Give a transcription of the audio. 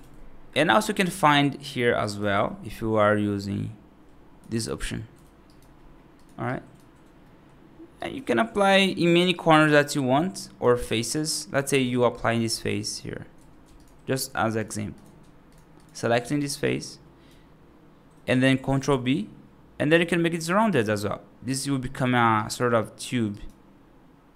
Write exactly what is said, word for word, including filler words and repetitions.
And also you can find here as well if you are using this option. Alright, and you can apply in many corners that you want, or faces. Let's say you apply this face here, just as an example. Selecting this face and then Control B, and then you can make it rounded as well. This will become a sort of tube.